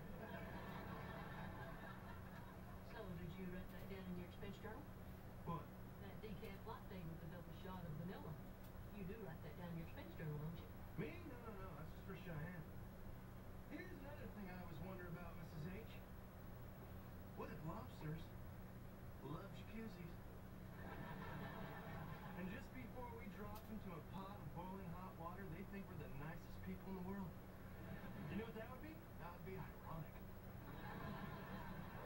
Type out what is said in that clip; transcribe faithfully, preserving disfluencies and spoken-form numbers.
So, did you write that down in your expense journal? What? That decaf latte with the double shot of vanilla. You do write that down in your expense journal, don't you? Me? No, no, no. That's just for Cheyenne. Here's another thing I always wonder about, Missus H. What if lobsters love jacuzzis? And just before we drop into a pot of boiling hot water, they think we're the nicest people in the world. You know what that would be? That would be ironic.